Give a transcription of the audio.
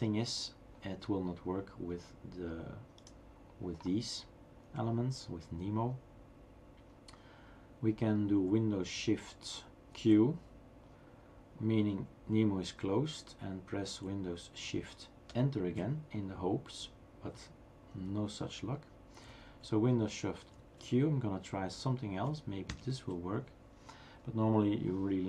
Thing is, it will not work with these elements, with Nemo. We can do Windows Shift Q, meaning Nemo is closed, and press Windows Shift Enter again in the hopes, but no such luck. So Windows Shift Q, I'm gonna try something else, maybe this will work, but normally you really